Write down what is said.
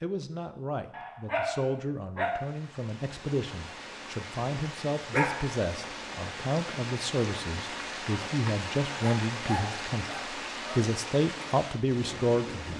It was not right that the soldier, on returning from an expedition, should find himself dispossessed on account of the services which he had just rendered to his country. His estate ought to be restored to him.